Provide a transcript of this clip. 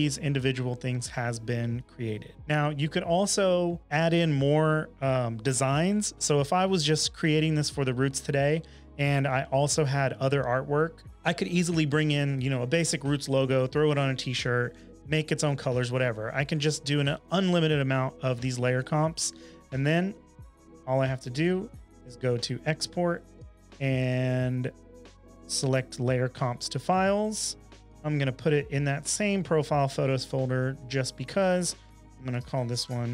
these individual things has been created. Now you could also add in more designs. So if I was just creating this for the roots today and I also had other artwork, I could easily bring in, you know, a basic roots logo, throw it on a t-shirt, make its own colors, whatever. I can just do an unlimited amount of these layer comps. And then all I have to do is go to export and select layer comps to files. I'm going to put it in that same profile photos folder just because. I'm going to call this one